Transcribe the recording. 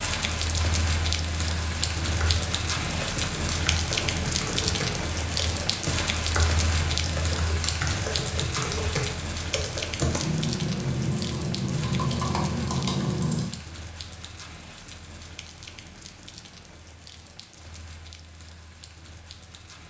(no speech)